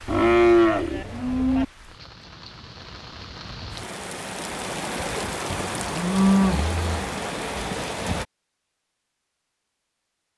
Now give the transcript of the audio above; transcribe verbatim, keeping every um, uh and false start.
(no speech)